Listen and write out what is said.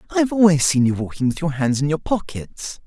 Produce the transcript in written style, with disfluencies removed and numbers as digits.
I've always seen you walking with your hands in your pockets.